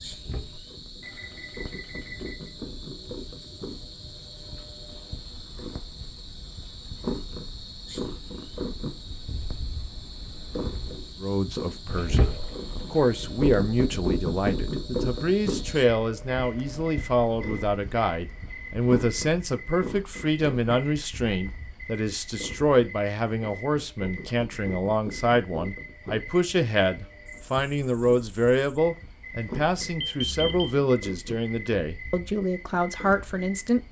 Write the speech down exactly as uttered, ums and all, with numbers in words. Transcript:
Roads of Persia. Of course, we are mutually delighted. The Tabriz Trail is now easily followed without a guide, and with a sense of perfect freedom and unrestraint that is destroyed by having a horseman cantering alongside one, I push ahead, finding the roads variable and passing through several villages during the day. Julia Cloud's heart for an instant.